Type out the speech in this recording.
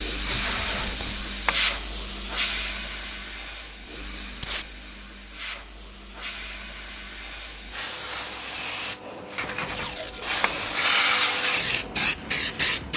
(no speech)